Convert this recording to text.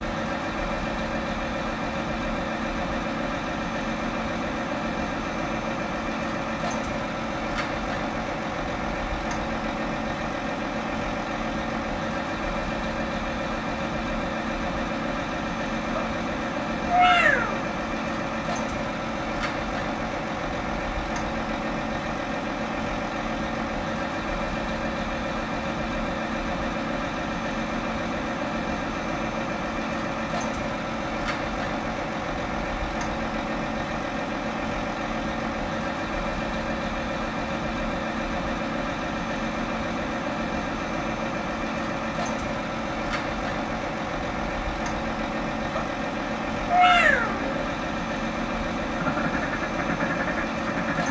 (no speech)